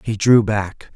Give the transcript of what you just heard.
He drew back,